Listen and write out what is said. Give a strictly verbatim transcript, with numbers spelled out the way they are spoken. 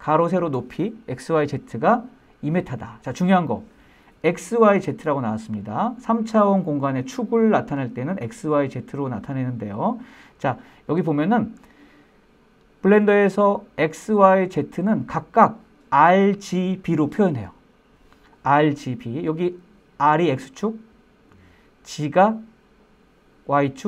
가로 세로 높이 엑스 와이 제트가 이 미터다. 자, 중요한 거. 엑스 와이 제트라고 나왔습니다. 삼 차원 공간의 축을 나타낼 때는 엑스 와이 제트로 나타내는데요. 자, 여기 보면은 블렌더에서 엑스 와이 제트는 각각 알 지 비로 표현해요. 알 지 비. 여기 R이 X축, G가 Y축,